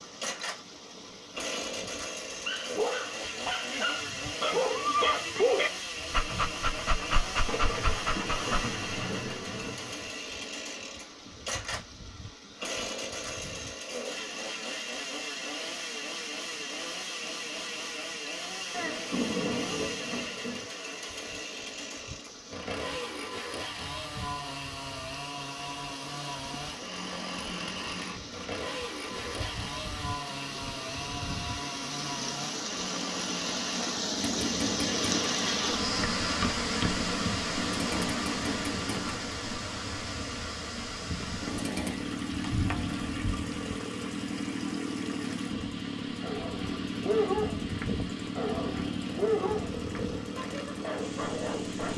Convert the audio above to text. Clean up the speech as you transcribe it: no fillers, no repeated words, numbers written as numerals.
(no speech)